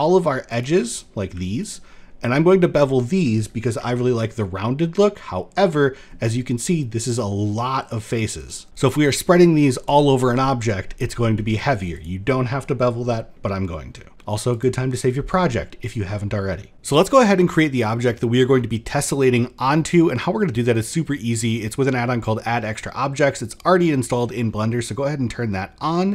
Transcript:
all of our edges like these, and I'm going to bevel these because I really like the rounded look. However, as you can see, this is a lot of faces. So if we are spreading these all over an object, it's going to be heavier. You don't have to bevel that, but I'm going to. Also a good time to save your project if you haven't already. So let's go ahead and create the object that we are going to be tessellating onto, and how we're going to do that is super easy. It's with an add-on called Add Extra Objects. It's already installed in Blender, so go ahead and turn that on.